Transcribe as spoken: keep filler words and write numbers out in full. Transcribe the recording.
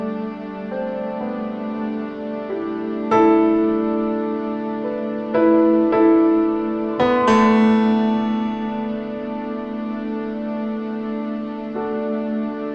(no speech)